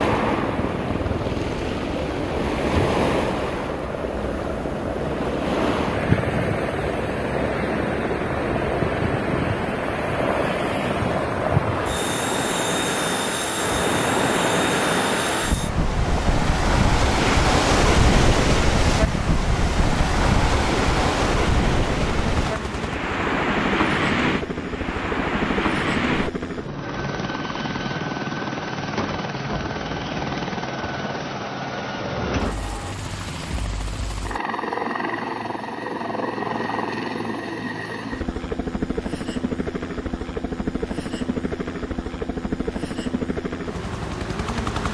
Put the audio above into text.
(no speech)